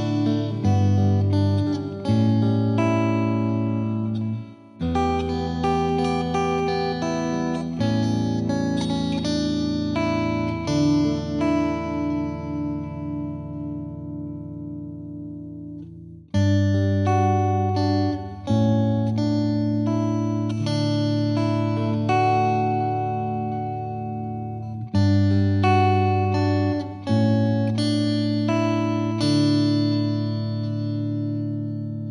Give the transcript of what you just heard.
(no speech)